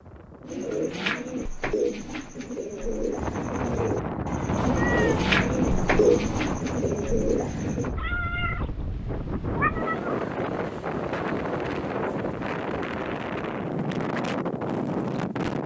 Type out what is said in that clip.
(no speech)